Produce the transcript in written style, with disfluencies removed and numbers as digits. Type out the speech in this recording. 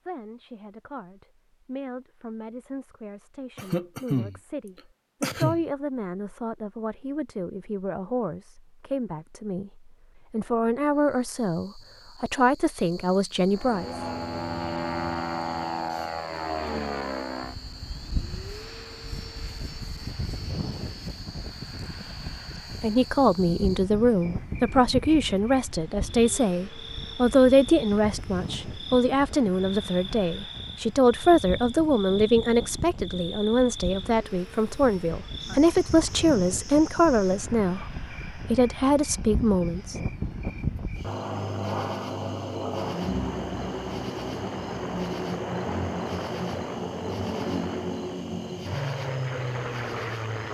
Then she had a card, mailed from Madison Square Station, New York City. The story of the man who thought of what he would do if he were a horse came back to me. And for an hour or so, I tried to think I was Jenny Bryce. And he called me into the room. The prosecution rested, as they say, although they didn't rest much all the afternoon of the third day. She told further of the woman leaving unexpectedly on Wednesday of that week from Thornville, and if it was cheerless and colorless now, it had had its big moments.